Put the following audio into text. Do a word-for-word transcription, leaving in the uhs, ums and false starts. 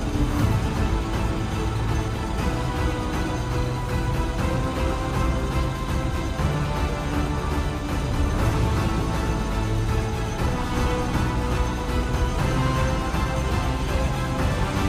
(no speech)